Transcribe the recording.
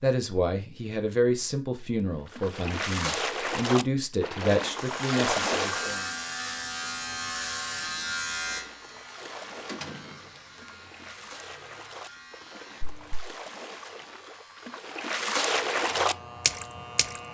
That is why he had a very simple funeral for Valentina, and reduced it to that strictly necessary ceremony.